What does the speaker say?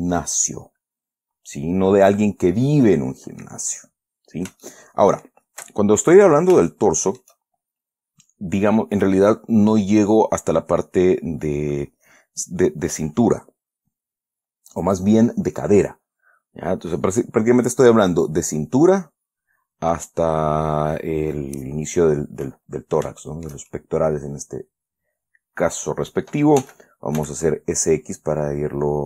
gimnasio, ¿sí? No de alguien que vive en un gimnasio, ¿sí? Ahora, cuando estoy hablando del torso, digamos, en realidad no llego hasta la parte de cintura, o más bien de cadera, ¿ya? Entonces prácticamente estoy hablando de cintura hasta el inicio del tórax, ¿no? De los pectorales en este caso respectivo. Vamos a hacer SX para irlo